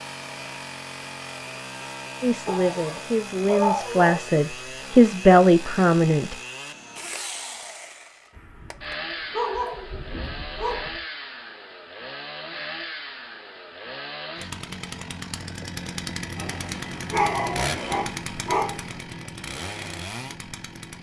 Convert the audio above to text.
He's livid, his limbs flaccid, his belly prominent.